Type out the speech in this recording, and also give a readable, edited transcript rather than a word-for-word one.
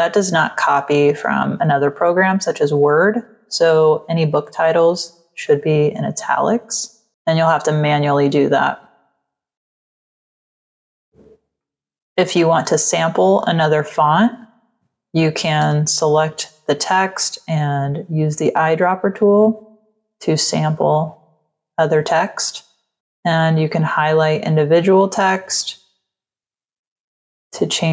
That does not copy from another program such as Word. So any book titles should be in italics, and you'll have to manually do that. If you want to sample another font, you can select the text and use the eyedropper tool to sample other text. And you can highlight individual text to change